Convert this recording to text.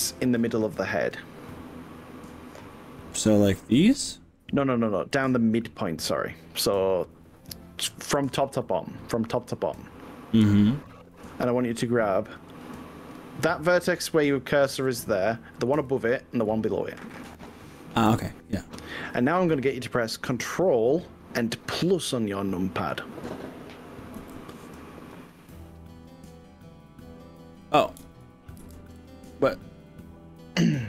in the middle of the head. So like these? No. Down the midpoint, sorry. So from top to bottom. Mm-hmm. And I want you to grab that vertex where your cursor is there, the one above it, and the one below it. Okay, yeah. And now I'm going to get you to press Control and plus on your numpad. Oh. What?